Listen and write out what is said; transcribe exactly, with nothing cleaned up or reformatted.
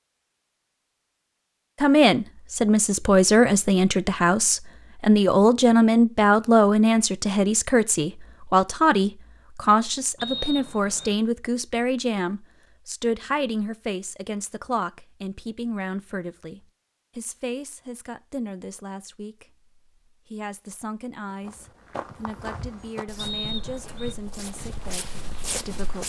"Come in," said Missus Poyser as they entered the house, and the old gentleman bowed low in answer to Hetty's curtsy, while Totty, conscious of a pinafore stained with gooseberry jam, stood hiding her face against the clock and peeping round furtively. "His face has got thinner this last week. He has the sunken eyes, the neglected beard of a man just risen from a sick bed. It's difficult